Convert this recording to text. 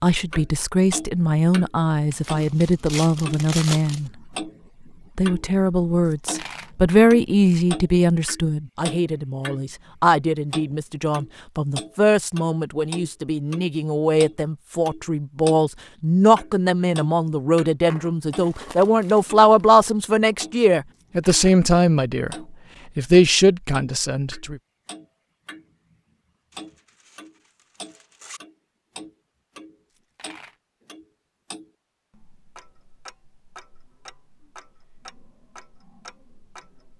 I should be disgraced in my own eyes if I admitted the love of another man. They were terrible words, but very easy to be understood. I hated him always. I did indeed, Mr. John. From the first moment when he used to be nigging away at them fortry balls, knocking them in among the rhododendrons as though there weren't no flower blossoms for next year. At the same time, my dear, if they should condescend to...